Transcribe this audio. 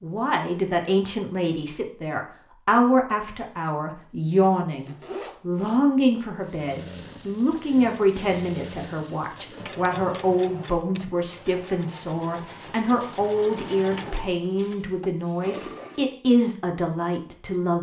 Why did that ancient lady sit there hour after hour, yawning, longing for her bed, looking every 10 minutes at her watch, while her old bones were stiff and sore, and her old ears pained with the noise? It is a delight to love